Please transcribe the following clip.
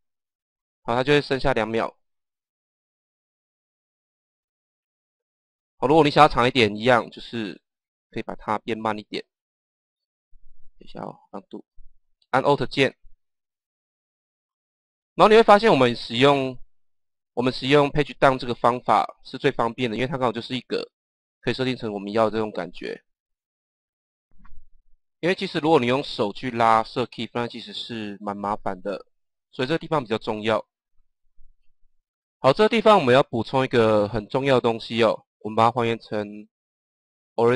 好，它就会剩下2秒。好，如果你想要长一点，一样就是可以把它变慢一点。等一下哦，让度，按 Alt 键，然后你会发现我们使用Page Down 这个方法是最方便的，因为它刚好就是一个可以设定成我们要的这种感觉。因为其实如果你用手去拉设 key， 那其实是蛮麻烦的，所以这个地方比较重要。好，这个地方我们要补充一个很重要的东西哦，我们把它还原成